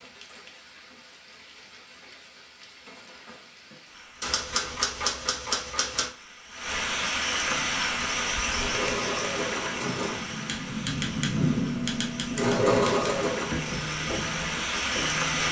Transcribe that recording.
(no speech)